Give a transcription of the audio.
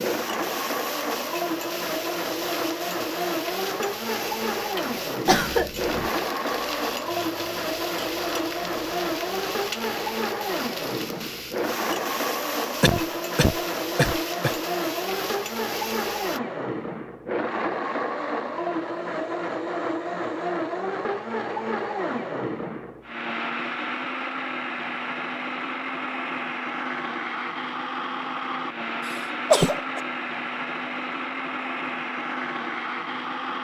(no speech)